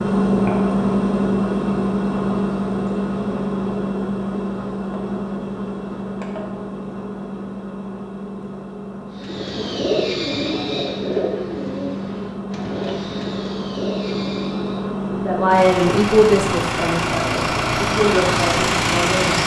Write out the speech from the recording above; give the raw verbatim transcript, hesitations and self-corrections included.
Da war ja ein Ego-Business.